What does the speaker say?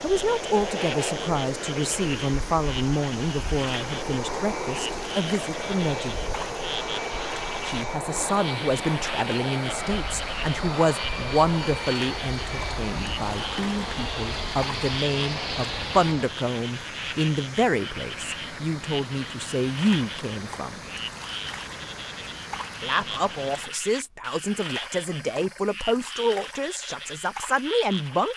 I was not altogether surprised to receive on the following morning, before I had finished breakfast, a visit from Neji. She has a son who has been traveling in the States, and who was wonderfully entertained by 2 people of the name of Thundercomb in the very place you told me to say you came from. Lap up offices, thousands of letters a day full of postal orders, shuts us up suddenly, and bunk